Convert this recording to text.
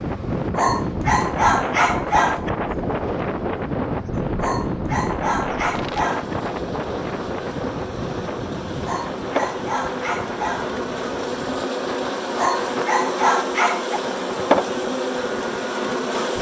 (no speech)